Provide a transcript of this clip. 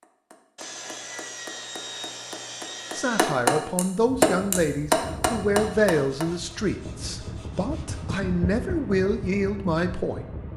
Satire upon those young ladies who wear veils in the streets. But I never will yield my point.